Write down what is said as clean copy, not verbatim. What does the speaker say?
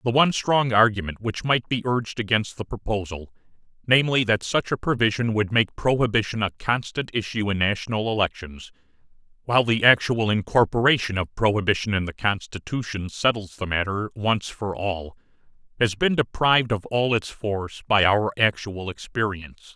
The one strong argument which might be urged against the proposal, namely that such a provision would make prohibition a constant issue in national elections, while the actual incorporation of prohibition in the Constitution settles the matter once for all, has been deprived of all its force by our actual experience.